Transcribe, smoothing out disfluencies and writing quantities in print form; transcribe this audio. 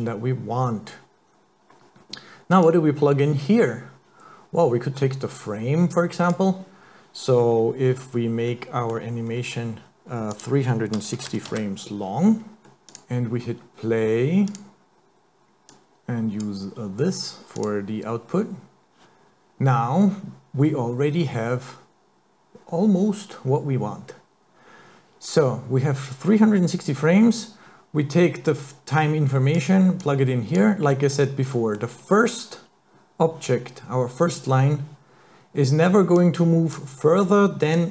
that we want. Now, what do we plug in here? Well, we could take the frame, for example. So if we make our animation 360 frames long and we hit play and use this for the output, now we already have almost what we want. So we have 360 frames. We take the time information, plug it in here. Like I said before, the first object, our first line, is never going to move further than